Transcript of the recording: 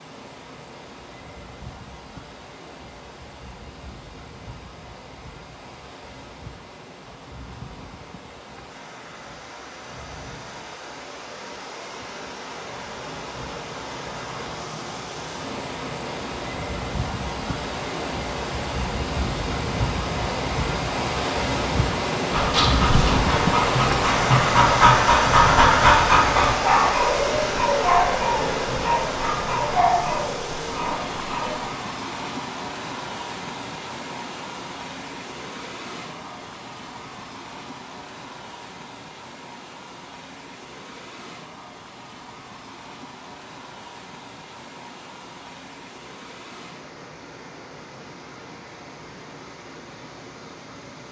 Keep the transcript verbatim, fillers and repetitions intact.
(no speech)